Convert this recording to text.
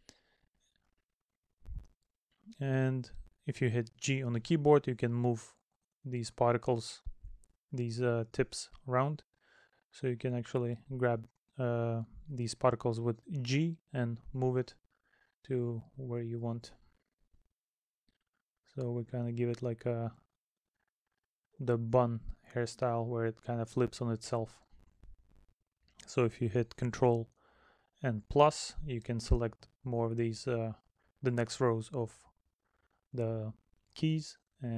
And if you hit G on the keyboard, you can move these particles, these tips around. So you can actually grab these particles with G and move it to where you want. So we kind of give it like the bun hairstyle where it kind of flips on itself. So if you hit Control and plus, you can select more of these, the next rows of the keys,